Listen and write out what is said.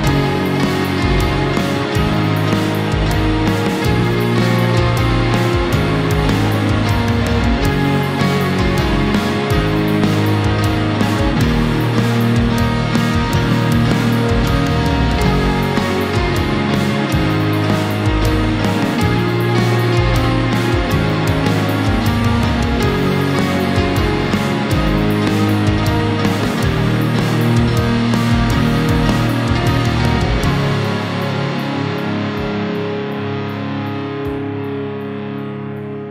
(no speech)